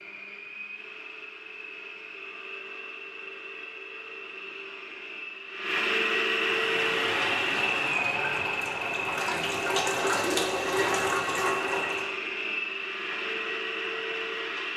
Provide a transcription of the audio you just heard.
(no speech)